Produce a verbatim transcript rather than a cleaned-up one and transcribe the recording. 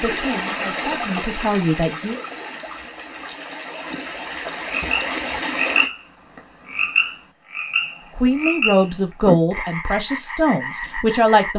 The king has sent me to tell you that you... queenly robes of gold and precious stones, which are like the